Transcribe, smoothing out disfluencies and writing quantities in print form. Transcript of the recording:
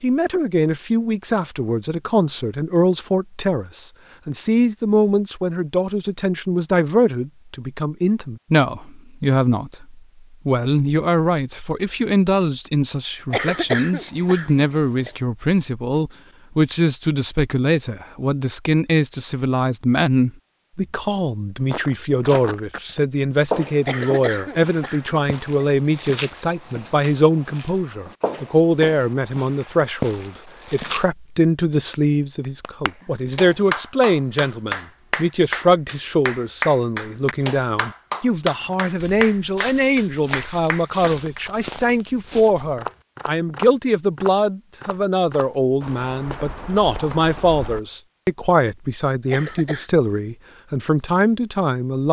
He met her again a few weeks afterwards at a concert in Earlsfort Terrace, and seized the moments when her daughter's attention was diverted to become intimate. No, you have not. Well, you are right, for if you indulged in such reflections, you would never risk your principle, which is to the speculator what the skin is to civilized men. Be calm, Dmitri Fyodorovich, said the investigating lawyer, evidently trying to allay Mitya's excitement by his own composure. The cold air met him on the threshold. It crept into the sleeves of his coat. What is there to explain, gentlemen? Mitya shrugged his shoulders sullenly, looking down. You've the heart of an angel, Mikhail Makarovich. I thank you for her. I am guilty of the blood of another old man, but not of my father's. Quiet beside the empty distillery, and from time to time a